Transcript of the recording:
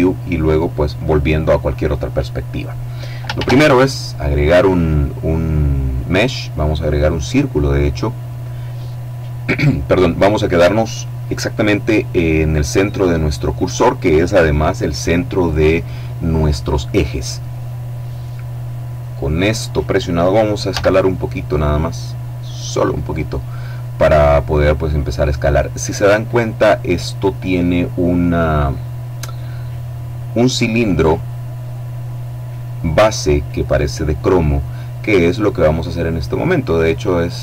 y luego pues volviendo a cualquier otra perspectiva. Lo primero es agregar un mesh, vamos a agregar un círculo de hecho. Perdón, vamos a quedarnos exactamente en el centro de nuestro cursor, que es además el centro de nuestros ejes. Con esto presionado vamos a escalar un poquito nada más, solo un poquito, para poder pues empezar a escalar. Si se dan cuenta, esto tiene un cilindro base que parece de cromo, que es lo que vamos a hacer en este momento. De hecho es